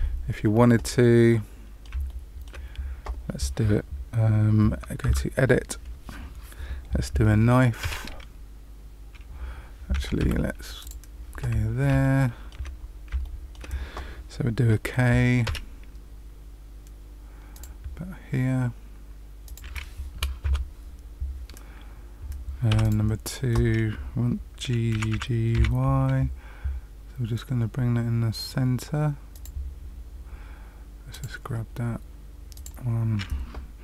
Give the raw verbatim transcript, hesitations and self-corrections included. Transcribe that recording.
If you wanted to, let's do it. Um, go to edit. Let's do a knife. Actually, let's go there. So we do a K. About here. And number two, we want G G G Y. So we're just going to bring that in the center. Let's just grab that one.